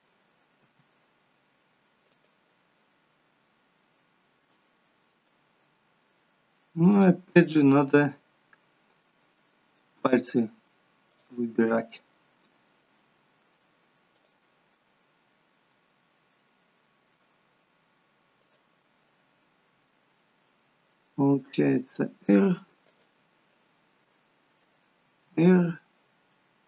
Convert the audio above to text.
Ну, опять же, надо пальцы выбирать. Получается R,